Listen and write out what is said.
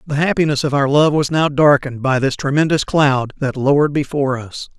The happiness of our love was now darkened by this tremendous cloud that lowered before us.